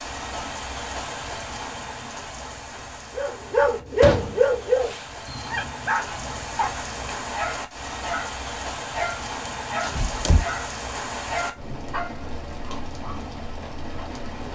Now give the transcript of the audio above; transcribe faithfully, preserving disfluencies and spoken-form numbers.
(no speech)